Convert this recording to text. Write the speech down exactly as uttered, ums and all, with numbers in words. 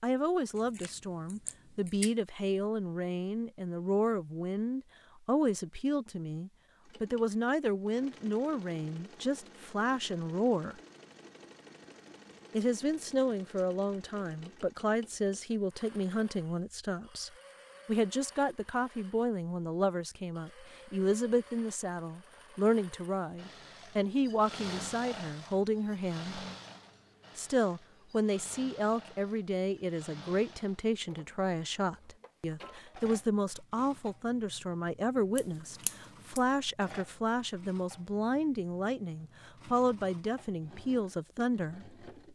I have always loved a storm. The beat of hail and rain and the roar of wind always appealed to me, but there was neither wind nor rain, just flash and roar. It has been snowing for a long time, but Clyde says he will take me hunting when it stops. We had just got the coffee boiling when the lovers came up, Elizabeth in the saddle, learning to ride, and he walking beside her, holding her hand. Still, when they see elk every day, it is a great temptation to try a shot. There was the most awful thunderstorm I ever witnessed, flash after flash of the most blinding lightning, followed by deafening peals of thunder.